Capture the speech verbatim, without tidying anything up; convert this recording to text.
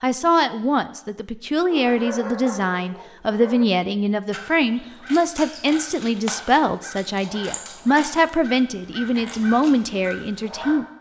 I saw at once that the peculiarities of the design, of the vignetting, and of the frame must have instantly dispelled such idea, must have prevented even its momentary entertainment.